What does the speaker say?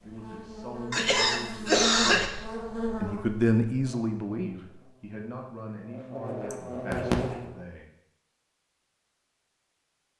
And he could then easily believe he had not run any farther past the day.